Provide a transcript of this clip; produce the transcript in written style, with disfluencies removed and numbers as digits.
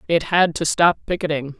It had to stop picketing.